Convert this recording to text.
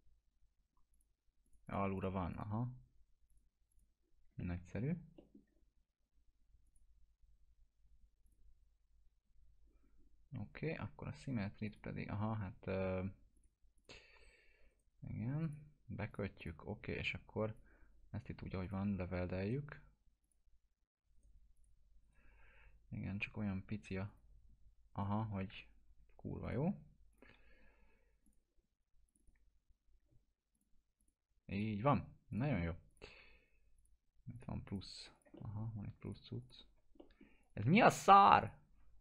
Alulra van, aha. Nagyszerű. Oké, akkor a Symmetry-t pedig, aha, hát igen, bekötjük, oké, és akkor ezt itt úgy, ahogy van, leveldeljük. Igen, csak olyan pici a, aha, hogy kurva jó. Így van, nagyon jó. Itt van plusz, aha, van itt plusz cucc. Ez mi a szár?